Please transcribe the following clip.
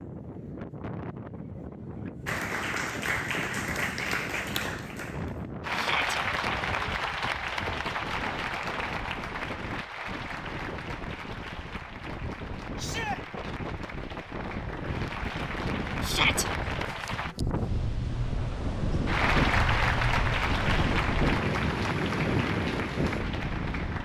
(no speech)